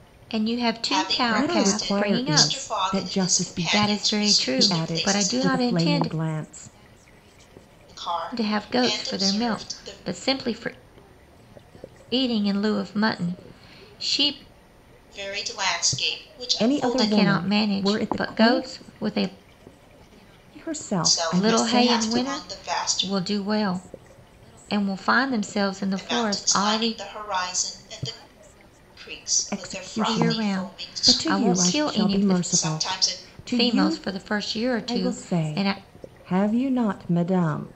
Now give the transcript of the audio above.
And you have 2 cow calves bringing up. That justice be that is very true, but I do not intend to have goats for their milk, but simply for eating in lieu of mutton. Sheep varied landscape, which any other I cannot manage, but goats with a little hay in winter will do well, and will find themselves in the forest already year round. I won't kill any of the females for the first year or 2, and have you not, Madame?